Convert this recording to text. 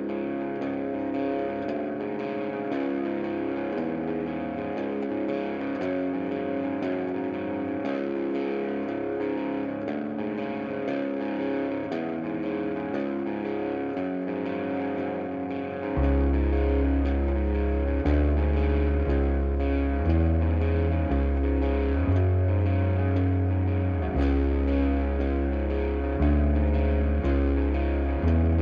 (no speech)